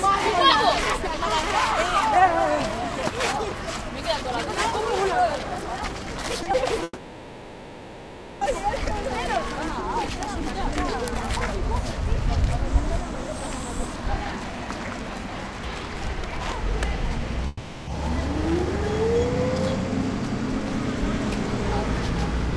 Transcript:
(no speech)